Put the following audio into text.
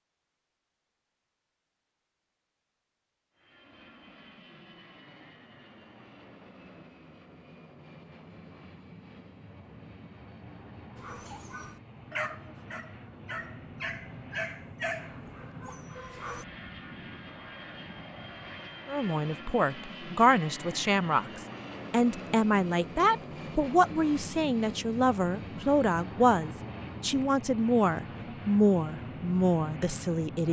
Sirloin of pork, garnished with shamrocks. And am I like that? But what were you saying that your lover, Clodagh, was? She wanted more, the silly idiot.